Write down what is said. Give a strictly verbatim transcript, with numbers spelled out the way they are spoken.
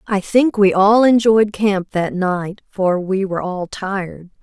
I think we all enjoyed camp that night, for we were all tired.